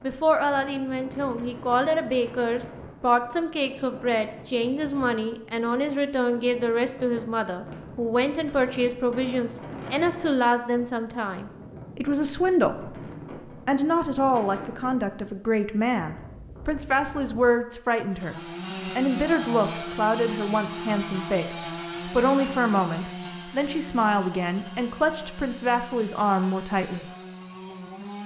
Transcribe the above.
Before Aladdin went home, he called at a baker's, bought some cakes of bread, changed his money, and on his return gave the rest to his mother, who went and purchased provisions enough to last them some time. It was a swindle, and not at all like the conduct of a great man. Prince Vasili's words frightened her. An embittered look clouded her once handsome face, but only for a moment. Then she smiled again and clutched Prince Vasili's arm more tightly.